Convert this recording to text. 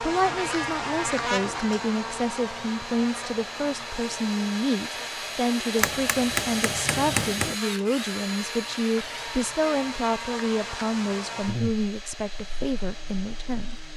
Politeness is not less opposed to making excessive complaints to the first person you meet than to the frequent and extravagant eulogiums which you bestow improperly upon those from whom you expect a favor in return.